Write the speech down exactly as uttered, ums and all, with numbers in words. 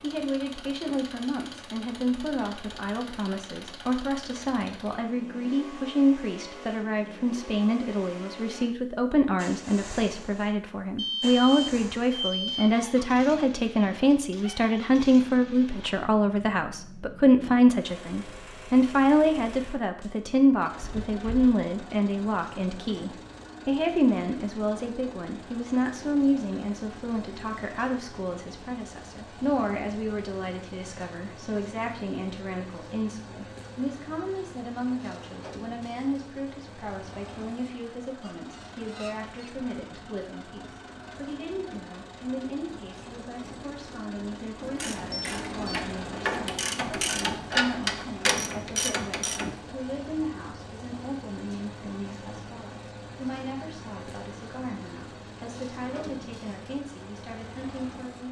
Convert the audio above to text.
He had waited patiently for months, and had been put off with idle promises, or thrust aside, while every greedy, pushing priest that arrived from Spain and Italy was received with open arms and a place provided for him. We all agreed joyfully, and as the title had taken our fancy, we started hunting for a blue pitcher all over the house, but couldn't find such a thing, and finally had to put up with a tin box with a wooden lid and a lock and key. A heavy man as well as a big one, he was not so amusing and so fluent a talker out of school as his predecessor, nor, as we were delighted to discover, so exacting and tyrannical in school. It is commonly said among the gauchos that when a man has proved his prowess by killing a few of his opponents, he is thereafter permitted to live in peace. But he didn't know, and in any case he was left corresponding with important matters with one on the other side. Who lived in the house was an old woman named Phineas Pasquale, whom I never saw without a cigar in her mouth. As the title had taken our fancy, we started hunting for a